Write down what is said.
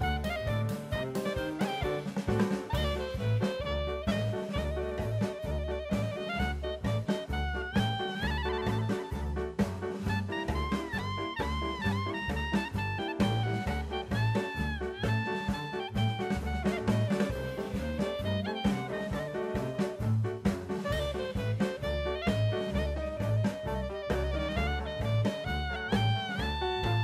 (no speech)